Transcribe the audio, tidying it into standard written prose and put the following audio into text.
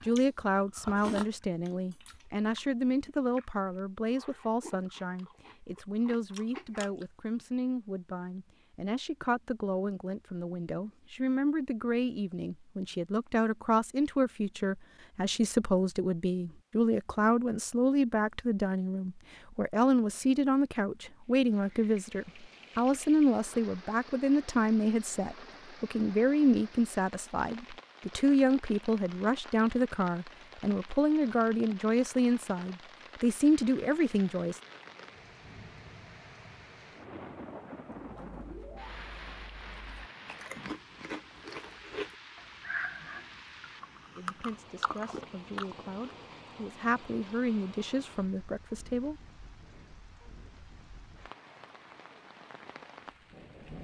Julia Cloud smiled understandingly and ushered them into the little parlor, blazed with fall sunshine, its windows wreathed about with crimsoning woodbine. And as she caught the glow and glint from the window, she remembered the gray evening when she had looked out across into her future as she supposed it would be. Julia Cloud went slowly back to the dining room, where Ellen was seated on the couch, waiting like a visitor. Allison and Leslie were back within the time they had set, looking very meek and satisfied. The two young people had rushed down to the car and were pulling their guardian joyously inside. They seemed to do everything joyously. The intense distrust of Julia Cloud, who was happily hurrying the dishes from the breakfast table,